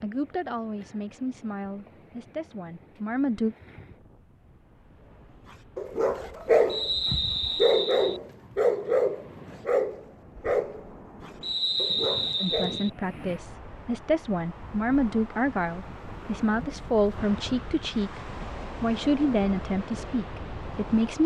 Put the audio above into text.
A group that always makes me smile is this one, Marmaduke. Unpleasant practice is this one, Marmaduke Argyle. His mouth is full from cheek to cheek. Why should he then attempt to speak? It makes me